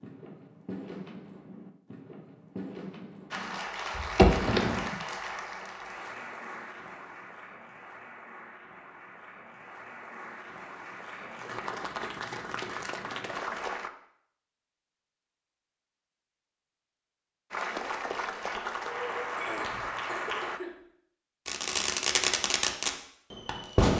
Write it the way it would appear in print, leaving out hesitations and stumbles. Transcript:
(no speech)